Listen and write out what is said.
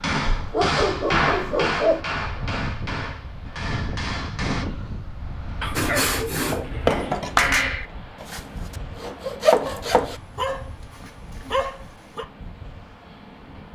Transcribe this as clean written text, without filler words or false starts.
(no speech)